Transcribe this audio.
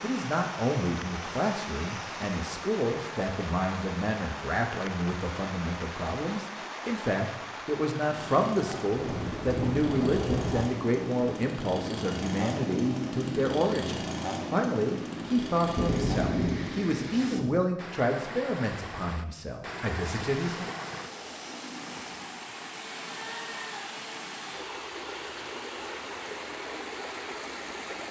It is not only in the classroom and in schools that the minds of men are grappling with the fundamental problems. In fact, it was not from the school that the new religions and the great moral impulses of humanity took their origin. Finally, he thought for himself. He was even willing to try experiments upon himself. I visited his home.